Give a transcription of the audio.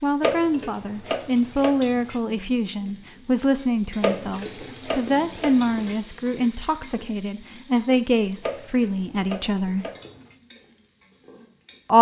while the grandfather, in full lyrical effusion, was listening to himself, Cosette and Marius grew intoxicated as they gazed freely at each other.